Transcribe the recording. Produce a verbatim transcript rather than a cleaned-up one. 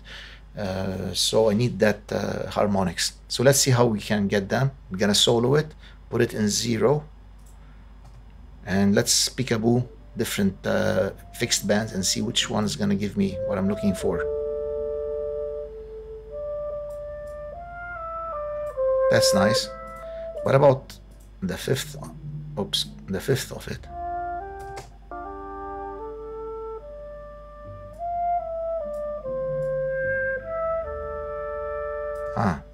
Uh, so I need that uh, harmonics. So let's see how we can get them. We're gonna solo it, put it in zero, and let's peekaboo different uh, fixed bands and see which one is gonna give me what I'm looking for. That's nice. What about the fifth one? Oops, the fifth of it. Ah,